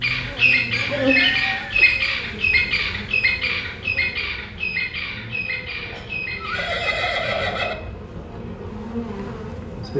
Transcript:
(no speech)